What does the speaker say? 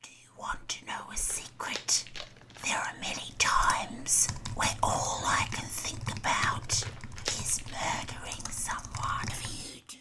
Do you want to know a secret? There are many times where all I can think about is murdering someone.